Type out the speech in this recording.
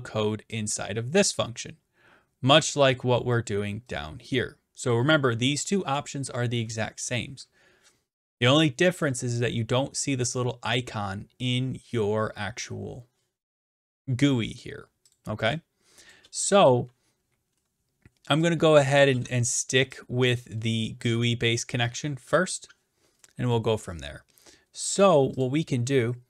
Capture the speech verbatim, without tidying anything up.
code inside of this function, much like what we're doing down here. So remember, these two options are the exact same. The only difference is that you don't see this little icon in your actual G U I here. Okay, so I'm going to go ahead and, and stick with the G U I based connection first, and we'll go from there. So what we can do